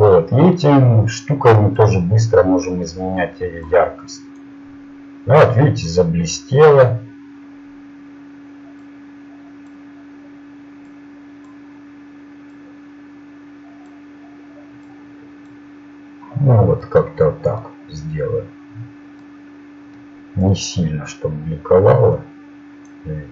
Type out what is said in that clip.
Вот. И этим штуками тоже быстро можем изменять яркость. Ну, вот видите, заблестело. Ну вот как-то вот так сделаем. Не сильно, чтобы бликовало.